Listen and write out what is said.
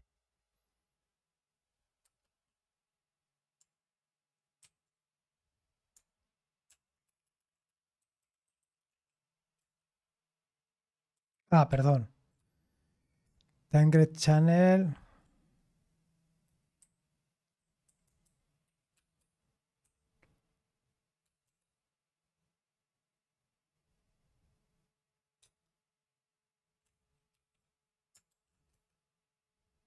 Ah, perdón. Tangred Channel.